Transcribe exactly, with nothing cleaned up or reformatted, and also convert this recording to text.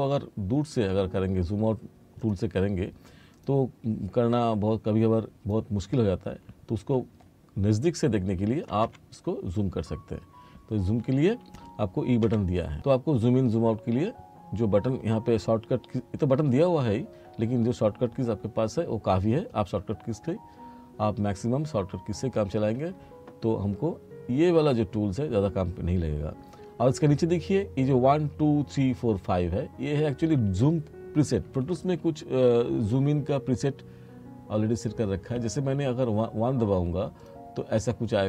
अगर दूर से अगर करेंगे, जूम आउट टूल से करेंगे तो करना बहुत कभी कभार बहुत मुश्किल हो जाता है, तो उसको नज़दीक से देखने के लिए आप इसको जूम कर सकते हैं। तो जूम के लिए आपको ई बटन दिया है, तो आपको जूम इन जूम आउट के लिए जो बटन यहाँ पे शॉर्टकट की, ये तो बटन दिया हुआ है ही, लेकिन जो शॉर्टकट कीज़ आपके पास है वो काफ़ी है। आप शॉर्टकट कीज़ से आप मैक्सिमम शॉर्टकट कीज़ से काम चलाएंगे तो हमको ये वाला जो टूल्स है ज़्यादा काम पे नहीं लगेगा। और इसके नीचे देखिए ये जो one two three four five है, ये है एक्चुअली जूम प्रीसेट। प्रोटूल्स में कुछ जूम इन का प्रीसेट ऑलरेडी सेट कर रखा है। जैसे मैंने अगर वन दबाऊंगा तो ऐसा कुछ आएगा।